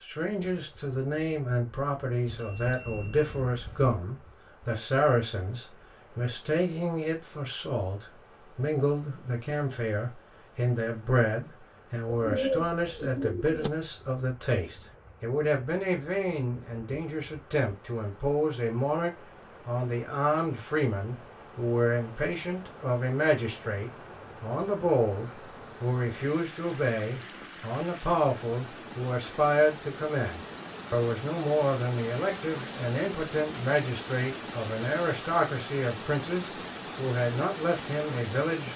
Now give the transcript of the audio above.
Strangers to the name and properties of that odoriferous gum, the Saracens, mistaking it for salt, mingled the camphor in their bread, and were astonished at the bitterness of the taste. It would have been a vain and dangerous attempt to impose a monarch on the armed freemen, who were impatient of a magistrate, on the bold, who refused to obey, on the powerful, who aspired to command. For it was no more than the elective and impotent magistrate of an aristocracy of princes, who had not left him a village